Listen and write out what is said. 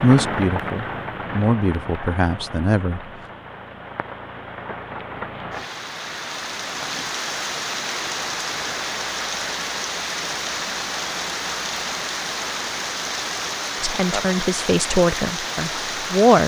Most beautiful, more beautiful perhaps than ever. And turned his face toward her. War.